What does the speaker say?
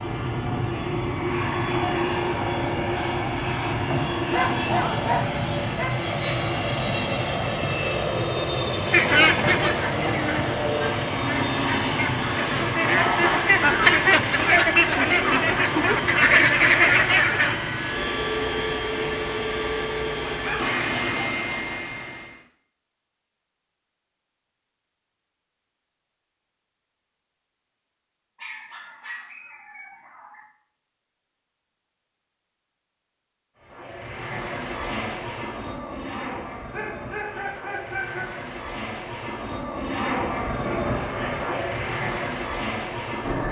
(no speech)